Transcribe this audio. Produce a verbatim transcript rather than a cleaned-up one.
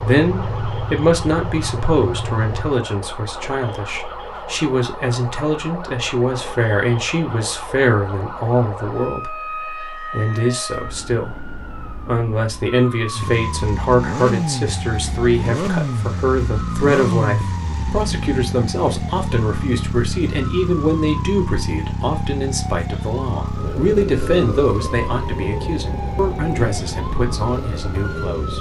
Then it must not be supposed her intelligence was childish. She was as intelligent as she was fair, and she was fairer than all the world, and is so still, unless the envious fates and hard-hearted sisters three have cut for her the thread of life. Prosecutors themselves often refuse to proceed, and even when they do proceed, often in spite of the law, really defend those they ought to be accusing. Bert undresses and puts on his new clothes.